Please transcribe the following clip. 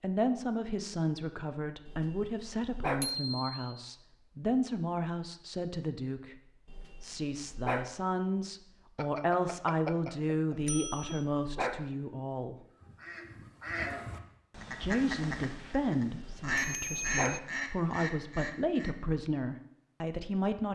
And then some of his sons recovered, and would have set upon Sir Marhaus. Then Sir Marhaus said to the Duke, "Cease thy sons, or else I will do the uttermost to you all." "Jesu defend," said Sir Tristram, "for I was but late a prisoner, that he might not